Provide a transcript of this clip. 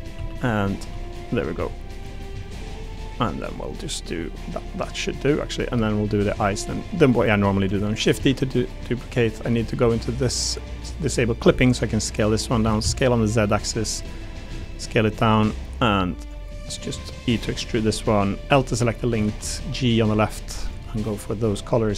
And there we go. And then we'll just do that. That should do actually. And then we'll do the eyes. Then what I normally do then Shift D to duplicate. I need to go into this disable clipping so I can scale this one down. Scale on the Z axis. Scale it down. And it's just E to extrude this one. L to select the linked, G on the left, and go for those colors.